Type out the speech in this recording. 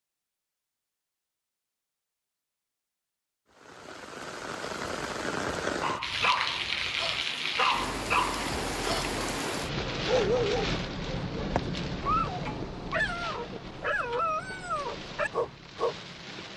(no speech)